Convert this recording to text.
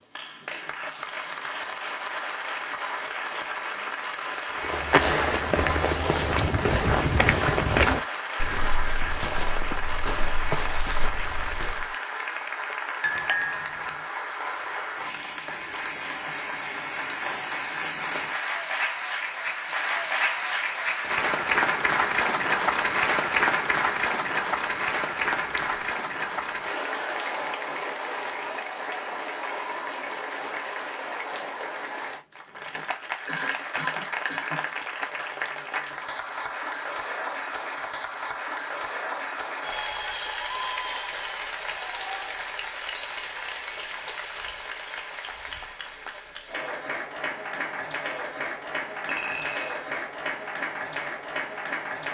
(no speech)